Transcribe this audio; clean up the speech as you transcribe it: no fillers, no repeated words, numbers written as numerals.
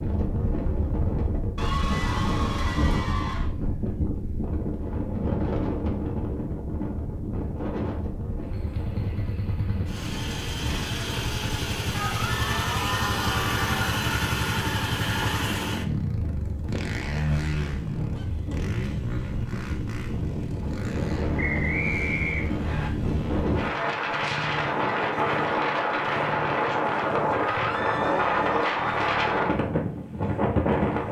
(no speech)